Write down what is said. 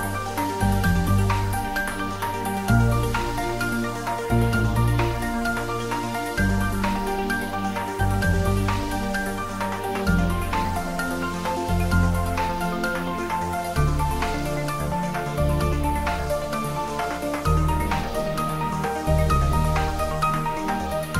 (no speech)